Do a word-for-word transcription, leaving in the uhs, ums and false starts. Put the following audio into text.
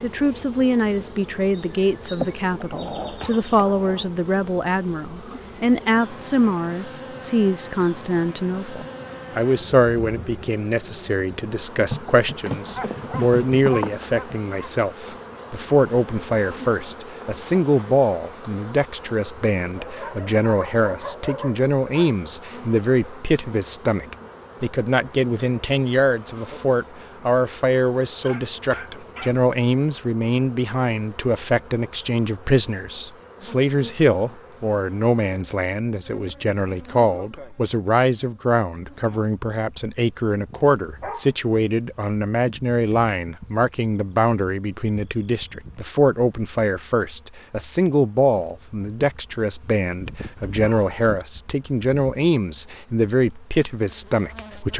The troops of Leonidas betrayed the gates of the capital to the followers of the rebel admiral, and Apsimarus seized Constantinople. I was sorry when it became necessary to discuss questions more nearly affecting myself. The fort opened fire first, a single ball from the dexterous band of General Harris taking General Ames in the very pit of his stomach. They could not get within ten yards of a fort, our fire was so destructive. General Ames remained behind to effect an exchange of prisoners. Slater's Hill, or No Man's Land as it was generally called, was a rise of ground covering perhaps an acre and a quarter, situated on an imaginary line marking the boundary between the two districts. The fort opened fire first, a single ball from the dexterous band of General Harris taking General Ames in the very pit of his stomach, which